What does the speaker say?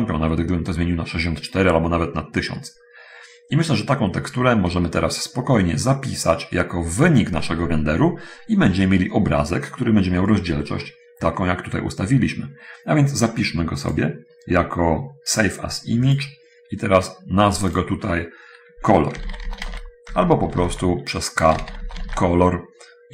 nawet gdybym to zmienił na 64 albo nawet na 1000. I myślę, że taką teksturę możemy teraz spokojnie zapisać jako wynik naszego renderu i będziemy mieli obrazek, który będzie miał rozdzielczość taką, jak tutaj ustawiliśmy. A więc zapiszmy go sobie jako Save as Image i teraz nazwę go tutaj Color. Albo po prostu przez K Color.